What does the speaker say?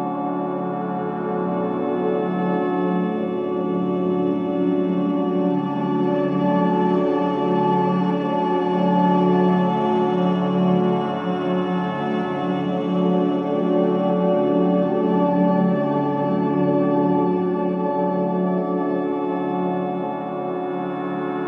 (no speech)